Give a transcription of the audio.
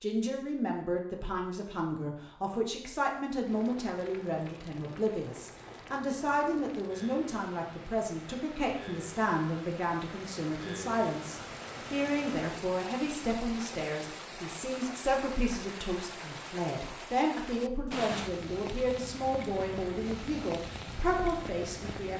Ginger remembered the pangs of hunger, of which excitement had momentarily rendered him oblivious, and deciding that there was no time like the present, took a cake from the stand and began to consume it in silence. Hearing, therefore, a heavy step on the stairs, he seized several pieces of toast and fled. Then at the open French window appeared a small boy holding a bugle, purple faced with the